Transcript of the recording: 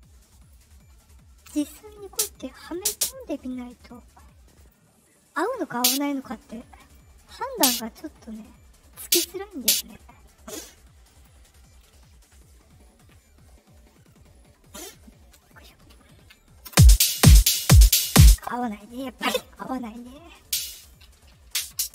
実際にこうやってはめ込んでみないと合うのか合わないのかって判断がちょっとねつきづらいんですね。合わないね、やっぱり合わないね。